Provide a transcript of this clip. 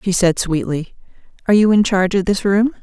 he said sweetly. "Are you in charge of this room?"